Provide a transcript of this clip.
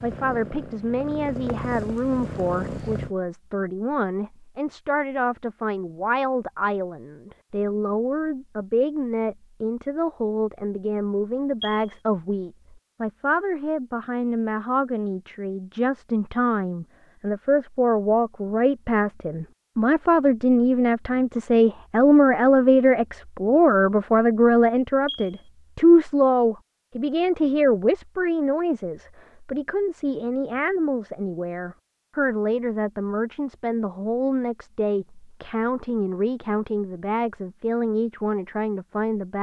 My father picked as many as he had room for, which was 31, and started off to find Wild Island. They lowered a big net into the hold and began moving the bags of wheat. My father hid behind a mahogany tree just in time, and the first four walked right past him. My father didn't even have time to say Elmer Elevator Explorer before the gorilla interrupted. Too slow. He began to hear whispery noises, but he couldn't see any animals anywhere. Heard later that the merchant spent the whole next day counting and recounting the bags and filling each one and trying to find the bag